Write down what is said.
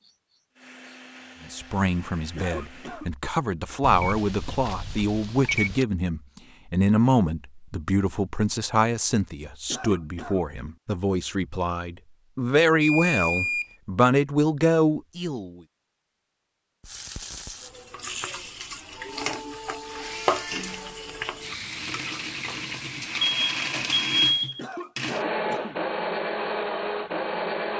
He sprang from his bed and covered the flower with the cloth the old witch had given him, and in a moment the beautiful Princess Hyacinthia stood before him. The voice replied, "Very well, but it will go ill with you."